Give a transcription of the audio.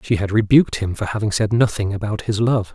She had rebuked him for having said nothing about his love.